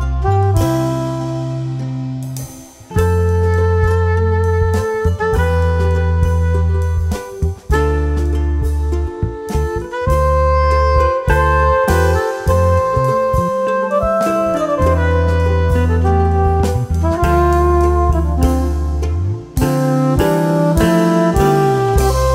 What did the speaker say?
(no speech)